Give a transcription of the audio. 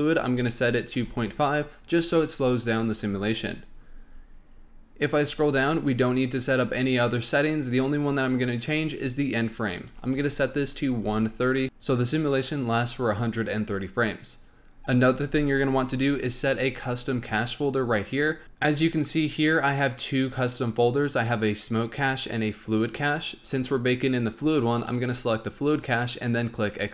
I'm going to set it to 0.5 just so it slows down the simulation. If I scroll down, we don't need to set up any other settings. The only one that I'm going to change is the end frame. I'm going to set this to 130 so the simulation lasts for 130 frames. Another thing you're going to want to do is set a custom cache folder right here. As you can see here, I have two custom folders. I have a smoke cache and a fluid cache. Since we're baking in the fluid one, I'm going to select the fluid cache and then click